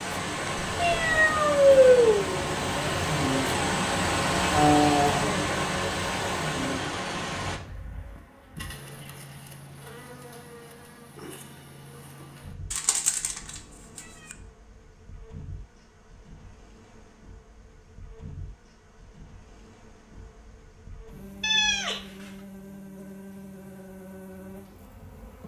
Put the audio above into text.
(no speech)